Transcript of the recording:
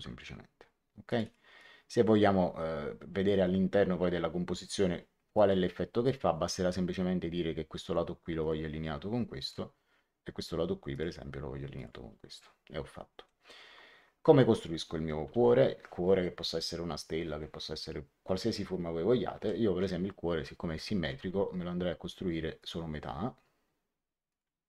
semplicemente, ok? Se vogliamo vedere all'interno poi della composizione qual è l'effetto che fa, basterà semplicemente dire che questo lato qui lo voglio allineato con questo e questo lato qui per esempio lo voglio allineato con questo, e ho fatto. Come costruisco il mio cuore? Il cuore che possa essere una stella, che possa essere qualsiasi forma voi vogliate. Io per esempio il cuore, siccome è simmetrico, me lo andrei a costruire solo metà,